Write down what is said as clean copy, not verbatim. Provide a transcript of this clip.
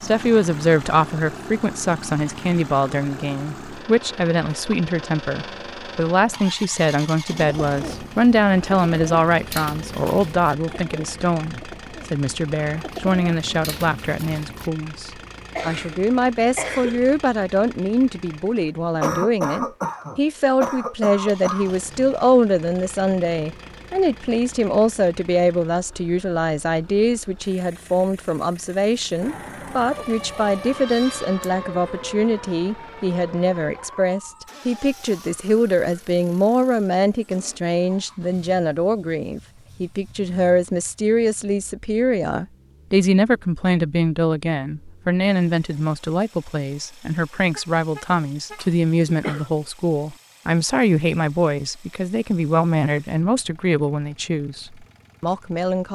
Steffi was observed to offer her frequent sucks on his candy ball during the game, which evidently sweetened her temper. But the last thing she said on going to bed was, "Run down and tell him it is all right, Franz, or old Dodd will think it is stolen," said Mr. Bear, joining in the shout of laughter at Nan's coolness. "I shall do my best for you, but I don't mean to be bullied while I'm doing it." He felt with pleasure that he was still older than the Sunday, and it pleased him also to be able thus to utilize ideas which he had formed from observation, but which by diffidence and lack of opportunity he had never expressed. He pictured this Hilda as being more romantic and strange than Janet Orgreave. He pictured her as mysteriously superior. Daisy never complained of being dull again, for Nan invented the most delightful plays, and her pranks rivaled Tommy's, to the amusement of the whole school. "I'm sorry you hate my boys, because they can be well-mannered and most agreeable when they choose." Mock melancholy.